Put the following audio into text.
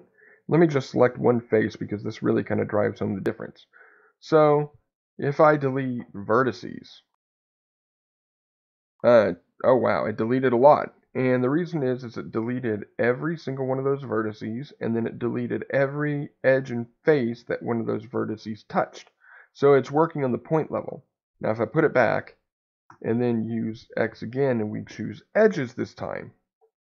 Let me just select one face because this really kind of drives home the difference. So if I delete vertices, oh wow, it deleted a lot. And the reason is it deleted every single one of those vertices, and then it deleted every edge and face that one of those vertices touched. So it's working on the point level. Now if I put it back, and then use X again, and we choose edges this time,